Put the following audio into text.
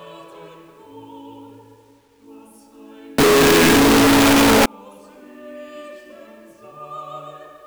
(no speech)